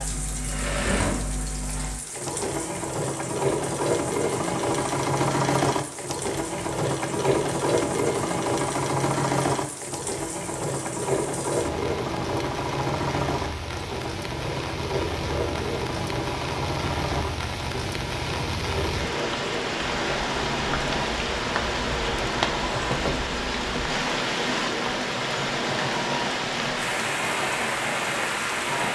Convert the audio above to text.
(no speech)